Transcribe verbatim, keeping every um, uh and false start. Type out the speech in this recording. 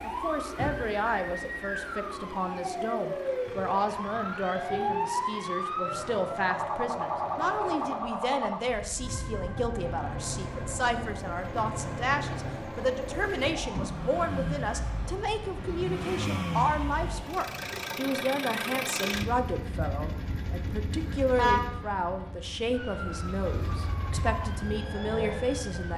Of course, every eye was at first fixed upon this dome, where Ozma and Dorothy and the Skeezers were still fast prisoners. Not only did we then and there cease feeling guilty about our secret ciphers and our dots and dashes, but the determination was born within us to make of communication our life's work. He was then a handsome, rugged fellow, and particularly proud of the shape of his nose. Expected to meet familiar faces in that